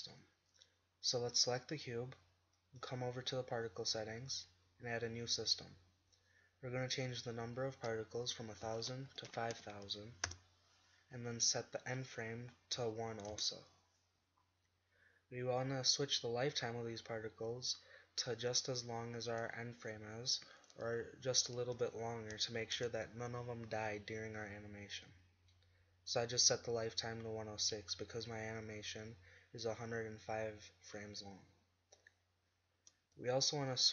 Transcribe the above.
So let's select the cube, come over to the particle settings, and add a new system. We're going to change the number of particles from 1000 to 5000, and then set the end frame to 1 also. We want to switch the lifetime of these particles to just as long as our end frame is, or just a little bit longer to make sure that none of them died during our animation. So I just set the lifetime to 106 because my animation is 105 frames long. We also want to